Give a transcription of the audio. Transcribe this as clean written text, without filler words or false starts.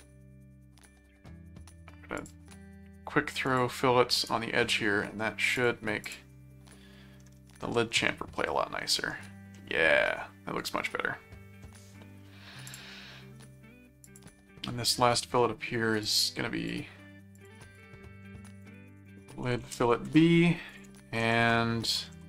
Gonna quick throw fillets on the edge here, and that should make the lid chamfer play a lot nicer. Yeah, that looks much better. And this last fillet up here is going to be lid fillet B, and